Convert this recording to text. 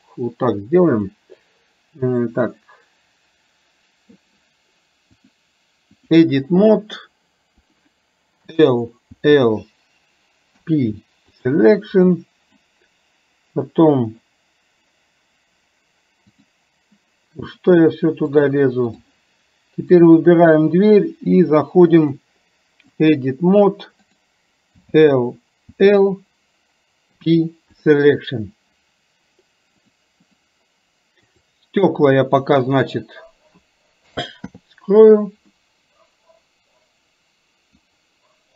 Вот так сделаем. Так. Edit mode. LLP selection. Потом, что я все туда лезу. Теперь выбираем дверь и заходим в Edit Mode LLP Selection. Стекла я пока, значит, скрою.